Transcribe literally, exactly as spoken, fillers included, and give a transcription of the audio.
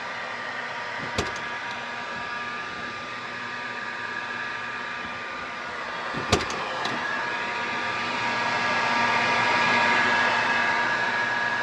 (no speech)